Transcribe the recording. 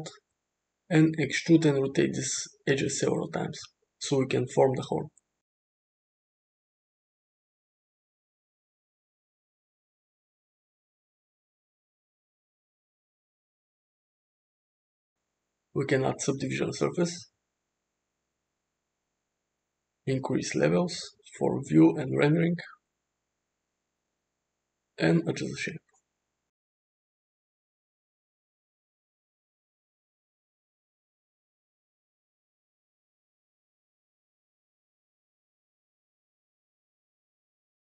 and extrude and rotate these edges several times so we can form the horn. We can add subdivision surface, increase levels for view and rendering, and adjust the shape.